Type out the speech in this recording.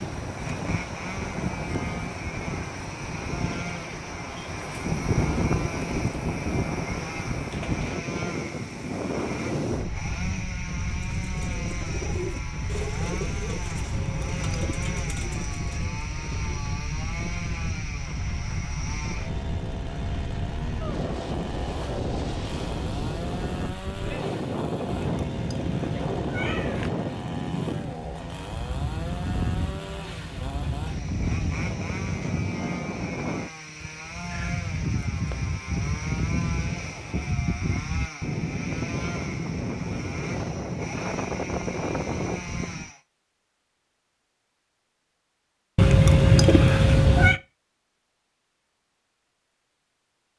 (no speech)